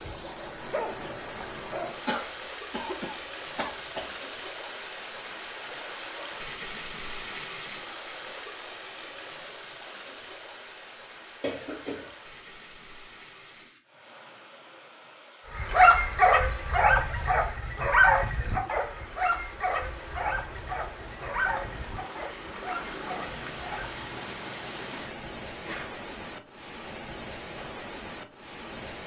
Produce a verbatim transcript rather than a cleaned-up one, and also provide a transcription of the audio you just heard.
(no speech)